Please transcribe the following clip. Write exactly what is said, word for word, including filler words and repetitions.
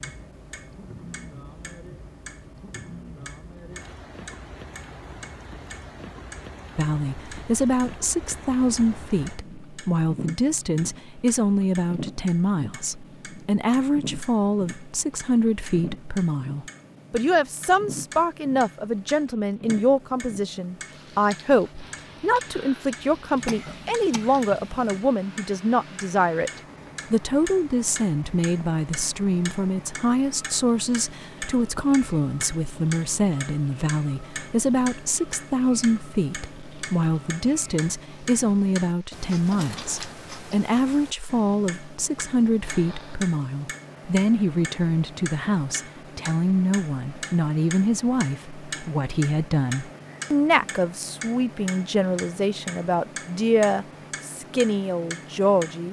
Valley is about six thousand feet, while the distance is only about ten miles, an average fall of six hundred feet per mile. But you have some spark enough of a gentleman in your composition, I hope, not to inflict your company any longer upon a woman who does not desire it. The total descent made by the stream from its highest sources to its confluence with the Merced in the valley is about six thousand feet, while the distance is only about ten miles, an average fall of six hundred feet per mile. Then he returned to the house, telling no one, not even his wife, what he had done. Knack of sweeping generalization about dear, skinny old Georgie.